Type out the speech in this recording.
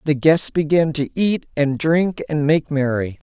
The guests began to eat and drink and make merry.